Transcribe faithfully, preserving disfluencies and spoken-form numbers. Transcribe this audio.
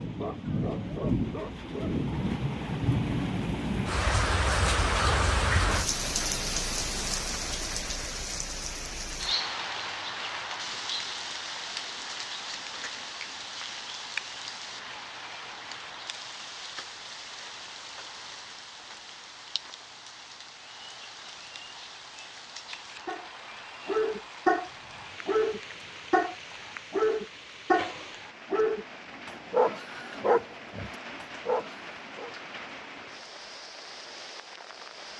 (no speech)